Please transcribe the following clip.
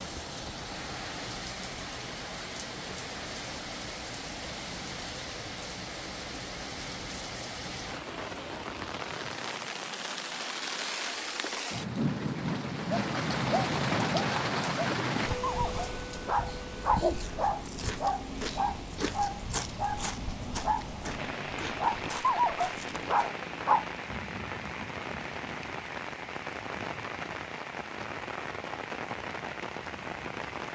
(no speech)